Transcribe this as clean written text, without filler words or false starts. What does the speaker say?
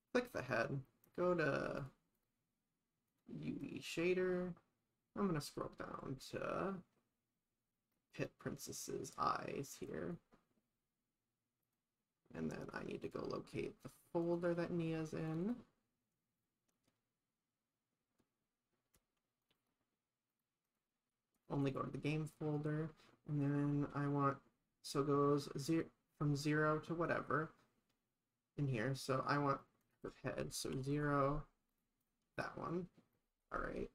click the head, go to UV shader. I'm going to scroll down to Pit Princess's eyes here. And then I need to go locate the folder that Nia's in. Only go to the game folder. And then I want, so it goes from 0 to whatever in here. So I want the head, so 0, that one. All right.